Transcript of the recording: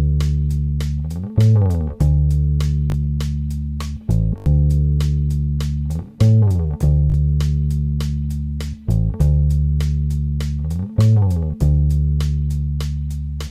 (no speech)